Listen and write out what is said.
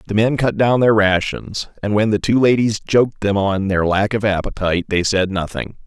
The men cut down their rations, and when the two ladies joked them on their lack of appetite, they said nothing.